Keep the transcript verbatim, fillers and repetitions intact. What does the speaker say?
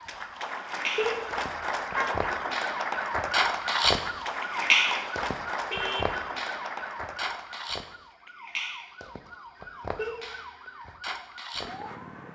(no speech)